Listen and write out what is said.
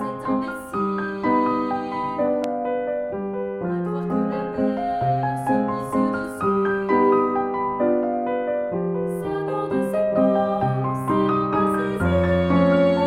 (no speech)